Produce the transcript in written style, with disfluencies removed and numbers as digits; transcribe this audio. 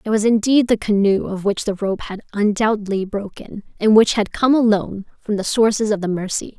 It was indeed the canoe of which the rope had undoubtedly broken, and which had come alone from the sources of the Mersey.